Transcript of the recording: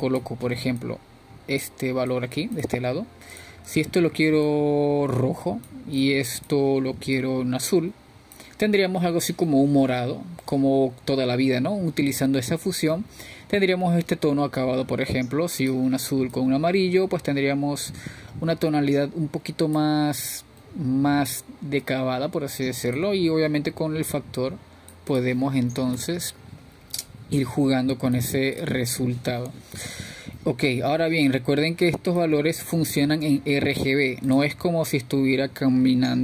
coloco, por ejemplo, este valor aquí, de este lado. Si esto lo quiero rojo y esto lo quiero en azul, tendríamos algo así como un morado, como toda la vida, ¿no? Utilizando esa fusión, tendríamos este tono acabado, por ejemplo, si un azul con un amarillo, pues tendríamos una tonalidad un poquito más decavada, por así decirlo, y obviamente con el factor podemos entonces ir jugando con ese resultado. Ok, ahora bien, recuerden que estos valores funcionan en RGB, no es como si estuviera combinando